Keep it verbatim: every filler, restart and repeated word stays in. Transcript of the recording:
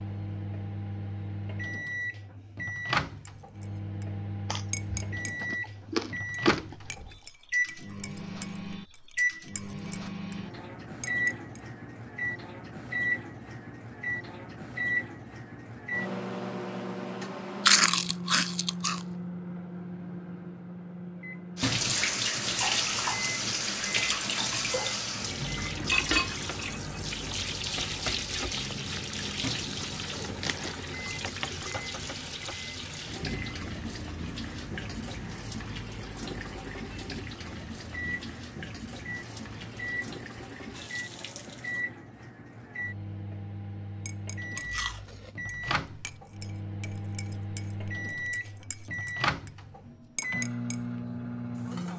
(no speech)